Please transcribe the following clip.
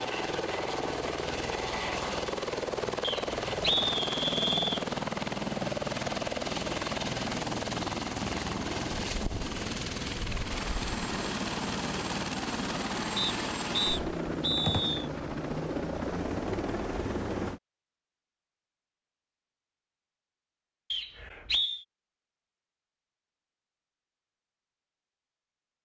(no speech)